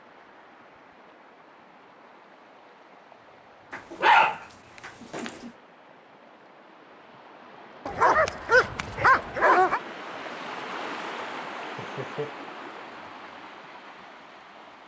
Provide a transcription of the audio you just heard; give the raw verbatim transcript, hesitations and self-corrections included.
(no speech)